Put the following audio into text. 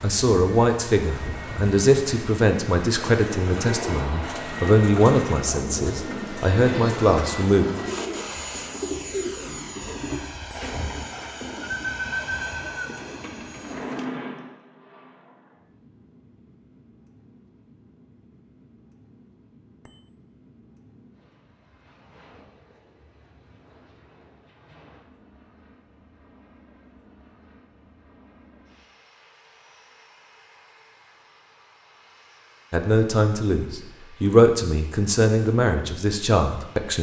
I saw a white figure, and as if to prevent my discrediting the testimony of only one of my senses, I heard my glass removed. Had no time to lose. You wrote to me concerning the marriage of this child.